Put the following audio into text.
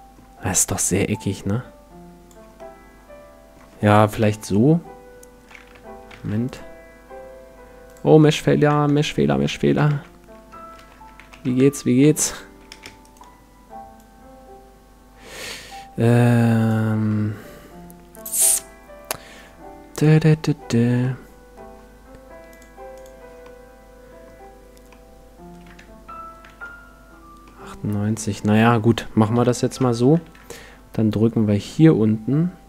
Das ist doch sehr eckig, ne? Ja, vielleicht so. Moment. Oh, Meshfehler, Meshfehler, Meshfehler. Wie geht's, wie geht's? Naja, gut, machen wir das jetzt mal so. Dann drücken wir hier unten